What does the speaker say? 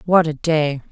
What a day.